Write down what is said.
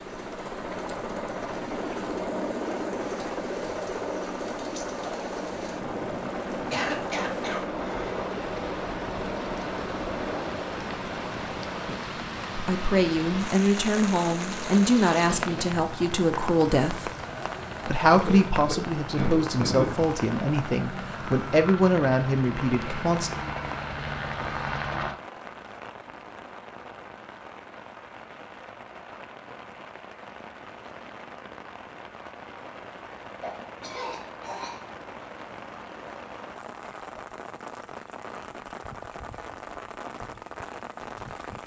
I pray you, and return home, and do not ask me to help you to a cruel death." But how could he possibly have supposed himself faulty in anything, when everyone around him repeated constantly